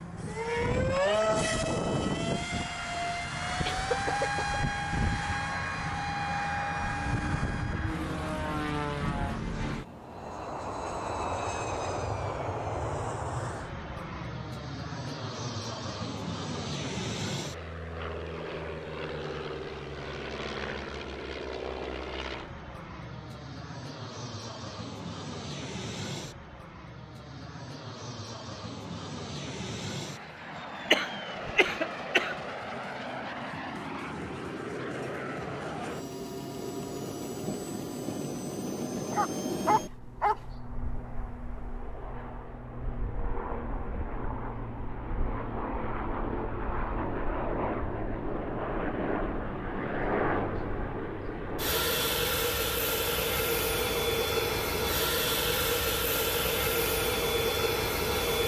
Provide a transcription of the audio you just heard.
(no speech)